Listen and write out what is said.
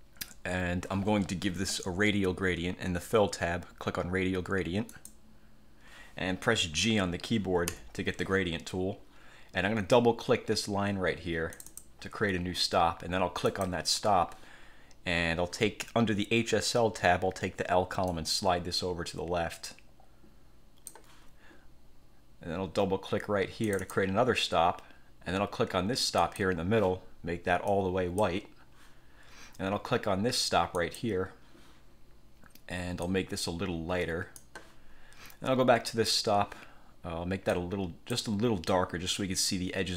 And I'm going to give this a radial gradient. In the Fill tab, click on Radial Gradient. And press G on the keyboard to get the gradient tool. And I'm going to double click this line right here to create a new stop. And then I'll click on that stop. And I'll take, under the HSL tab, I'll take the L column and slide this over to the left. And then I'll double click right here to create another stop. And then I'll click on this stop here in the middle, make that all the way white. And then I'll click on this stop right here, and I'll make this a little lighter. And I'll go back to this stop, I'll make that just a little darker, just so we can see the edges